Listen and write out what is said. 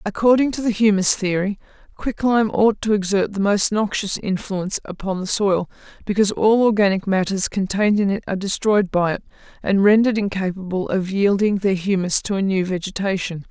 According to the humus theory, quicklime ought to exert the most noxious influence upon the soil because all organic matters contained in it are destroyed by it and rendered incapable of yielding their humus to a new vegetation.